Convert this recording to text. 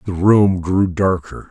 The room grew darker.